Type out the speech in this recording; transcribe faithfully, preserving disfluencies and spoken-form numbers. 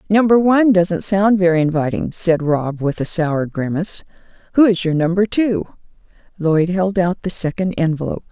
"Number one doesn't sound very inviting," said Rob with a sour grimace. "Who is your number two?" Lloyd held out the second envelope.